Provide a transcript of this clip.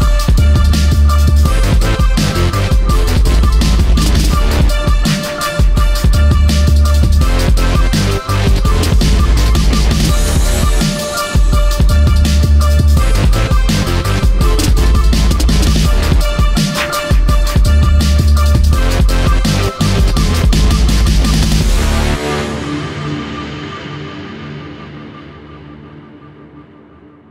(no speech)